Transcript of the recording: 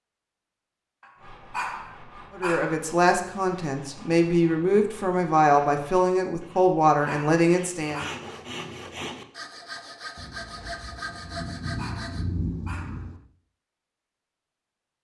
Water of its last contents may be removed from a vial by filling it with cold water and letting it stand.